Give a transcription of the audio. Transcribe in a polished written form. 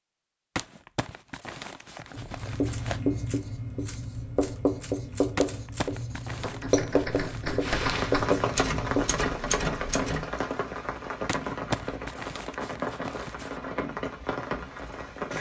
(no speech)